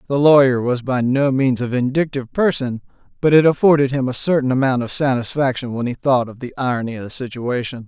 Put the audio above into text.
The lawyer was by no means a vindictive person, but it afforded him a certain amount of satisfaction when he thought of the irony of the situation.